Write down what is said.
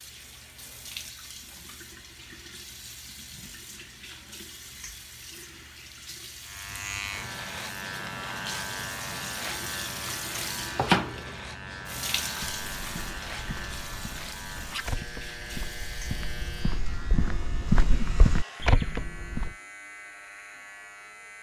(no speech)